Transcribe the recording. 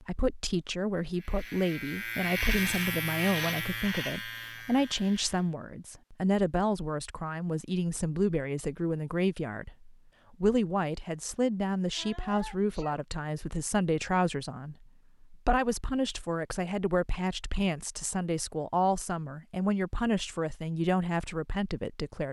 I put teacher where he put lady, and I put in something of my own when I could think of it, and I changed some words. Annetta Bell's worst crime was eating some blueberries that grew in the graveyard. Willie White had slid down the sheep house roof a lot of times with his Sunday trousers on. But I was punished for it because I had to wear patched pants to Sunday school all summer, and when you're punished for a thing, you don't have to repent of it, declared